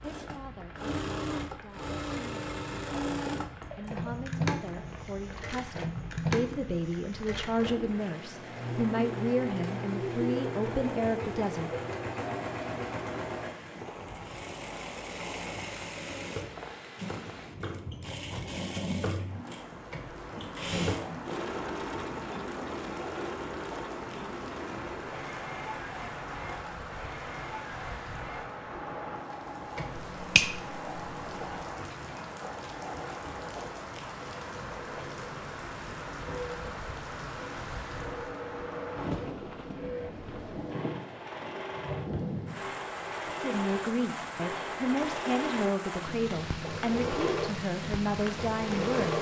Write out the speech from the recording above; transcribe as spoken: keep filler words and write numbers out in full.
His father Alexander died and Muhammad's mother, according to custom, gave the baby into the charge of a nurse who might rear him in the free, open air of the desert. The nurse handed her over the cradle and repeated to her her mother's dying words.